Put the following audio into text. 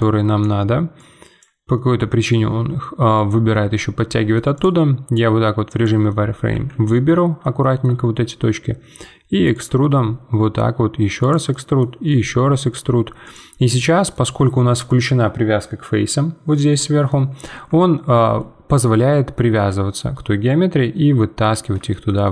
которые нам надо. По какой-то причине он их выбирает, еще подтягивает оттуда. Я вот так вот в режиме Wireframe выберу аккуратненько вот эти точки. И экструдом вот так вот еще раз экструд и еще раз экструд. И сейчас, поскольку у нас включена привязка к фейсам вот здесь сверху, он позволяет привязываться к той геометрии и вытаскивать их туда